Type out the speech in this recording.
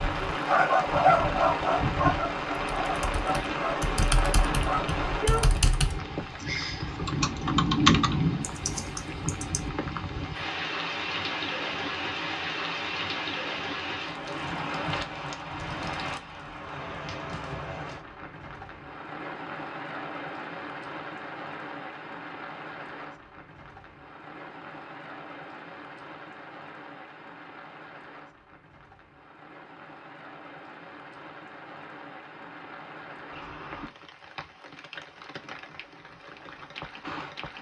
(no speech)